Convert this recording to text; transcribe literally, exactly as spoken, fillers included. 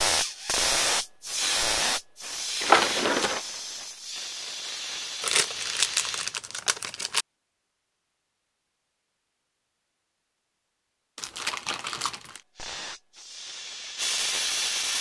(no speech)